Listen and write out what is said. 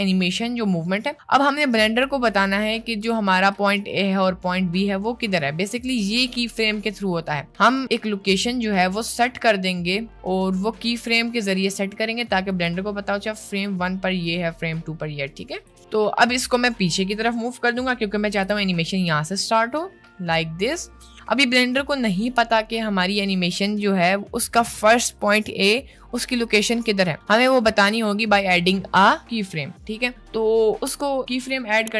Animation जो movement है। अब हमने ब्लेंडर को बताना है कि जो हमारा पॉइंट ए है और पॉइंट बी है वो किधर है। बेसिकली ये की फ्रेम के थ्रू होता है। हम एक लोकेशन जो है वो सेट कर देंगे और वो की फ्रेम के जरिए सेट करेंगे ताकि ब्लेंडर को पता हो चाहे फ्रेम 1 पर ये है, फ्रेम 2 पर ये है, ठीक है। तो अब इसको मैं पीछे की तरफ मूव कर दूंगा क्योंकि मैं चाहता हूँ एनिमेशन यहाँ से स्टार्ट हो, लाइक दिस। अभी ब्लेंडर को नहीं पता कि हमारी एनिमेशन जो है उसका फर्स्ट पॉइंट ए उसकी लोकेशन किधर है, हमें वो बतानी होगी बाय एडिंग अ की फ्रेम, ठीक है। तो उसको की फ्रेम ऐड कर